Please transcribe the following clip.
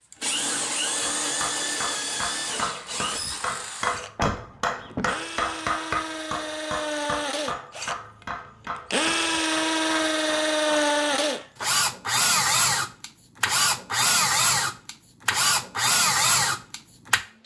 (no speech)